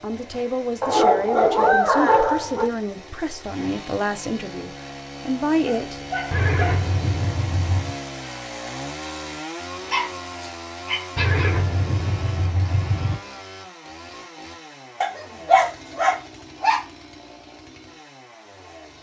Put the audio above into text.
On the table was the sherry which had been so perseveringly pressed on me at the last interview, and by it